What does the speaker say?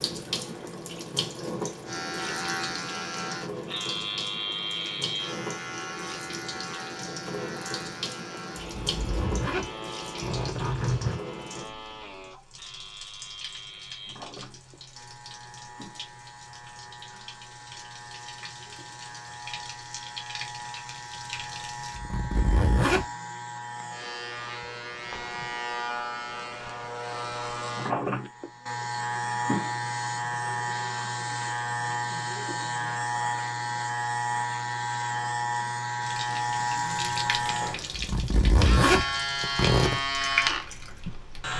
(no speech)